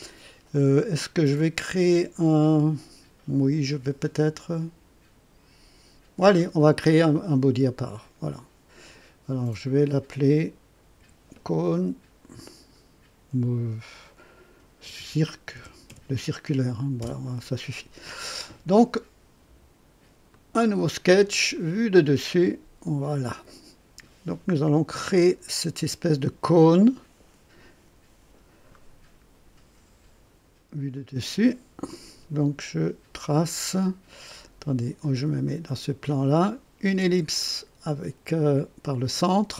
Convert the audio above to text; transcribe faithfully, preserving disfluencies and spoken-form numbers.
Euh, Est-ce que je vais créer un... Oui, je vais peut-être... Bon, allez, on va créer un, un body à part. Voilà. Alors, je vais l'appeler cône euh, cirque, le circulaire. Hein, voilà, ça suffit. Donc, un nouveau sketch, vue de dessus. Voilà. Donc, nous allons créer cette espèce de cône. Vue de dessus. Donc, je trace. Attendez, je me mets dans ce plan-là. Une ellipse avec euh, par le centre.